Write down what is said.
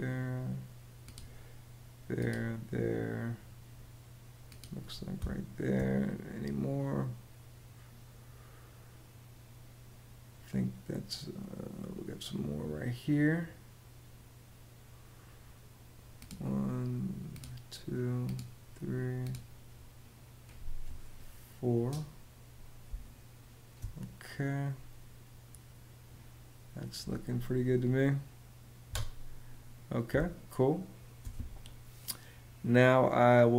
there. Looks like right there. Any more? I think that's, we got some more right here. 1, 2, 3, 4. Okay. That's looking pretty good to me. Okay, cool. Now I will